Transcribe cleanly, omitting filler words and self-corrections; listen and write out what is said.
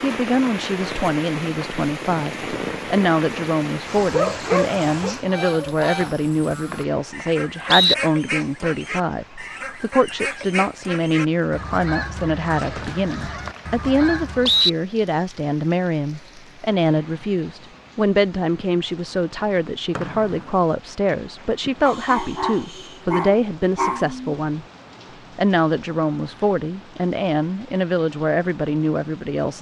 He had begun when she was 20 and he was 25, and now that Jerome was 40, and Anne, in a village where everybody knew everybody else's age, had to own to being 35, the courtship did not seem any nearer a climax than it had at the beginning. At the end of the first year, he had asked Anne to marry him, and Anne had refused. When bedtime came, she was so tired that she could hardly crawl upstairs, but she felt happy, too, for the day had been a successful one. And now that Jerome was 40, and Anne, in a village where everybody knew everybody else